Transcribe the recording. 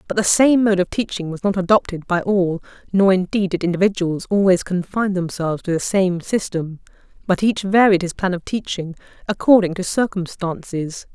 But the same mode of teaching was not adopted by all, nor indeed did individuals always confine themselves to the same system, but each varied his plan of teaching according to circumstances.